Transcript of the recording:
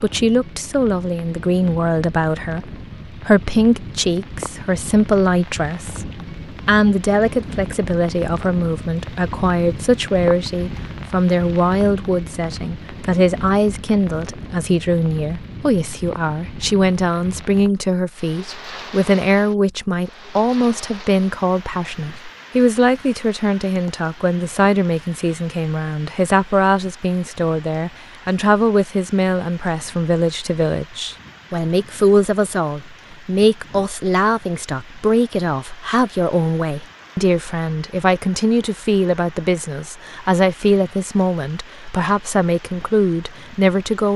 but she looked so lovely in the green world about her. Her pink cheeks, her simple light dress, and the delicate flexibility of her movement acquired such rarity from their wild wood setting that his eyes kindled as he drew near. "Oh yes, you are," she went on, springing to her feet with an air which might almost have been called passionate. He was likely to return to Hintock when the cider-making season came round, his apparatus being stored there, and travel with his mill and press from village to village. "Well, make fools of us all. Make us laughing-stock. Break it off. Have your own way." "Dear friend, if I continue to feel about the business as I feel at this moment, perhaps I may conclude never to go